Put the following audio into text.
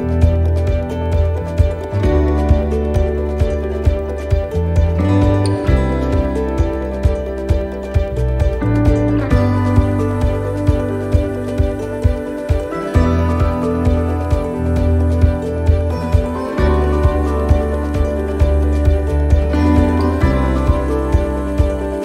(no speech)